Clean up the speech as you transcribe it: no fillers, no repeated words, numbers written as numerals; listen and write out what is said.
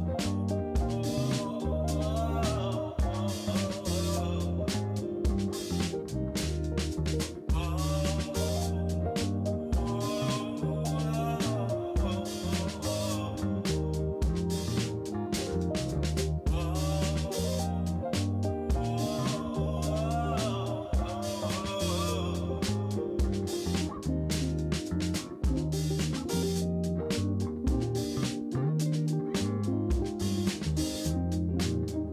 (no speech)